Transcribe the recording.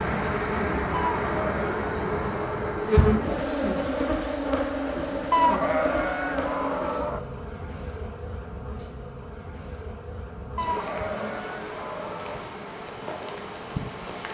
(no speech)